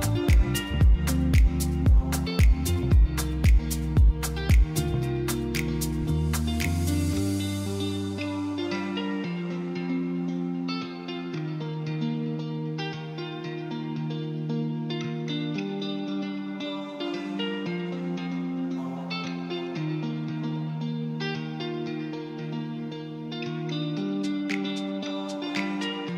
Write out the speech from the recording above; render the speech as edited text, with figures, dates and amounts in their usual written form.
(no speech)